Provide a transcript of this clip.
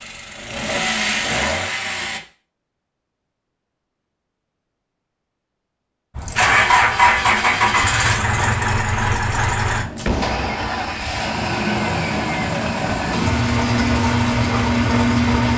(no speech)